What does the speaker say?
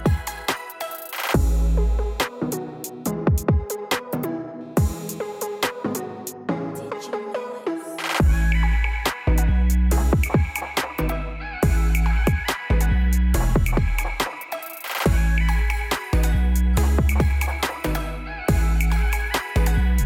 (no speech)